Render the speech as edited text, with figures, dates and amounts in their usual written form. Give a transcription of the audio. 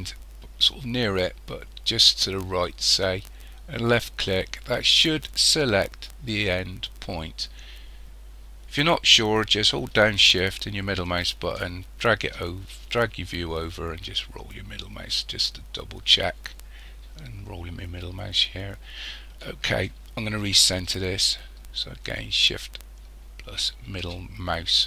sort of near it, but just to the right, say, and left click. That should select the end point. If you're not sure, just hold down shift and your middle mouse button, drag your view over and just roll your middle mouse just to double check, and rolling my middle mouse here. Okay, I'm going to recenter this, so again shift plus middle mouse